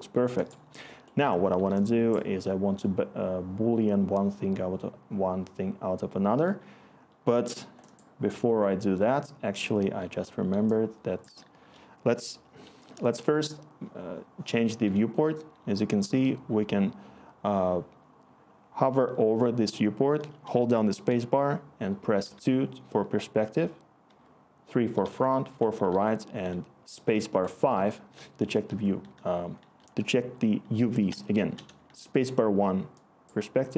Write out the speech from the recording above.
It's perfect. Now what I want to do is I want to boolean one thing out of another. But before I do that, actually I just remembered that let's first change the viewport. As you can see, we can hover over this viewport, hold down the space bar and press 2 for perspective, 3 for front, 4 for right, and spacebar 5 to check the view, to check the UVs. Again, spacebar 1 perspective.